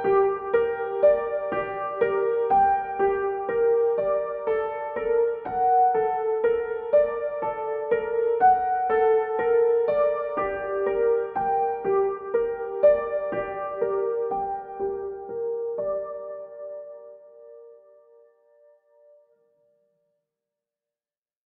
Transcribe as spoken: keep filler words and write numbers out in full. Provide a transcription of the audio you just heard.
(no speech)